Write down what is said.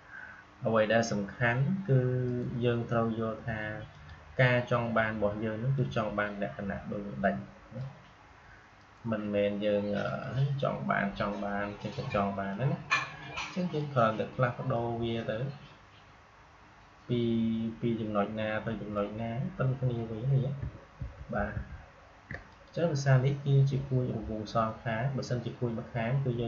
vậy đã sầm khánh cứ dương trâu vô tha ca trong ban bỏ dương nó cứ trong ban đã nạp đôi đánh mình men dương chọn bạn trên cái chọn bàn đó chắc chắn còn được là đô bia tới pi dùng nội na tôi dùng nội na tâm cái như vậy này bà chắc là sao đấy kia chỉ cua dùng vùng so khá bữa sân chỉ cua mất kháng tôi